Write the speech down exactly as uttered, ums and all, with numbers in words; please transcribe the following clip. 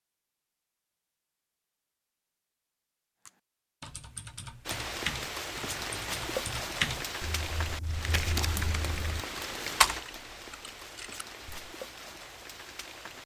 (no speech)